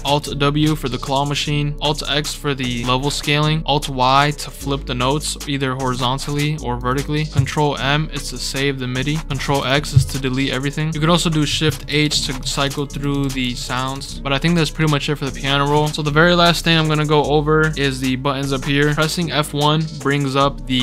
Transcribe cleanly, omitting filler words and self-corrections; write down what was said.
Alt W for the claw machine, Alt X for the level scaling, Alt Y to flip the notes either horizontally or vertically, Control M is to save the MIDI, Control X is to delete everything. You could also do Shift H to cycle through the sounds, but I think that's pretty much it for the piano roll. So the very last thing I'm going to go over is the buttons up here. Pressing F1 brings up the